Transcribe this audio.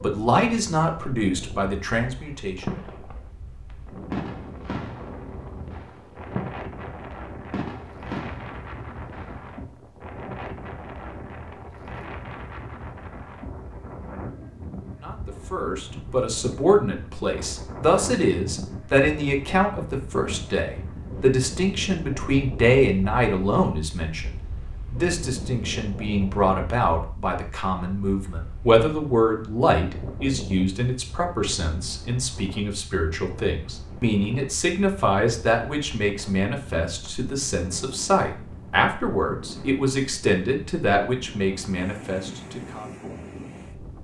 But light is not produced by the transmutation not the first, but a subordinate place. Thus it is that in the account of the first day, the distinction between day and night alone is mentioned, this distinction being brought about by the common movement. Whether the word light is used in its proper sense in speaking of spiritual things, meaning it signifies that which makes manifest to the sense of sight. Afterwards, it was extended to that which makes manifest to